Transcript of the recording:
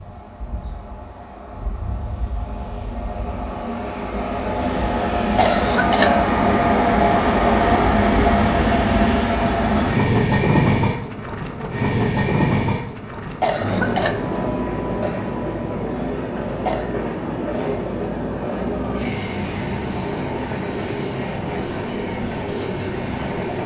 (no speech)